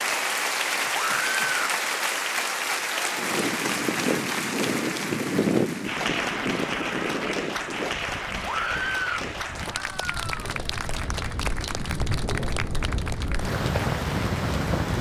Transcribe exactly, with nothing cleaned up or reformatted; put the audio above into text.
(no speech)